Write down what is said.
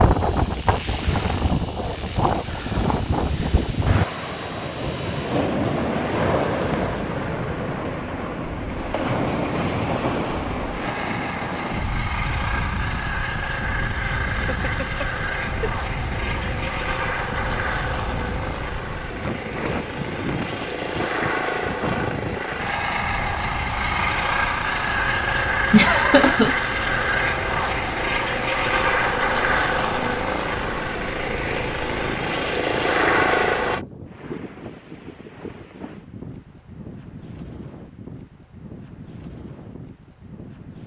(no speech)